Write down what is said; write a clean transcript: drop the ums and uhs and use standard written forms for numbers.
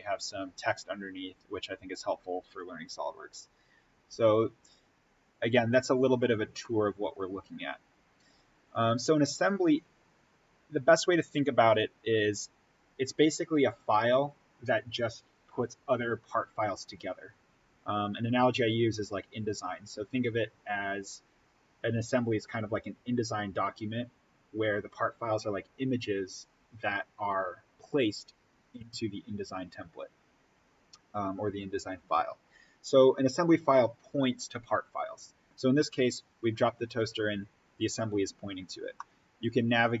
have some text underneath, which I think is helpful for learning SOLIDWORKS. So again, that's a little bit of a tour of what we're looking at. So in assembly, the best way to think about it is it's basically a file that just puts other part files together. An analogy I use is like InDesign. So think of it as an assembly is kind of like an InDesign document where the part files are like images that are placed into the InDesign template or the InDesign file. So an assembly file points to part files. So in this case, we've dropped the toaster and the assembly is pointing to it. You can navigate